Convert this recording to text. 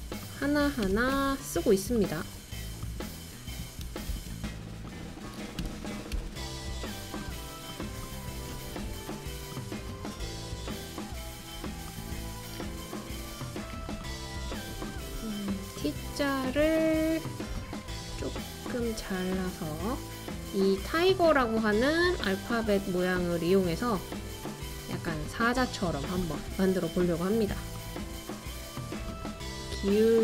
하나하나 쓰고 있습니다. T자를 조금 잘라서 이 타이거라고 하는 알파벳 모양을 이용해서 약간 사자처럼 한번 만들어 보려고 합니다. 기울